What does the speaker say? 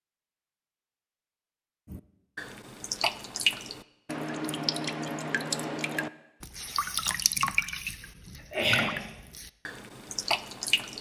(no speech)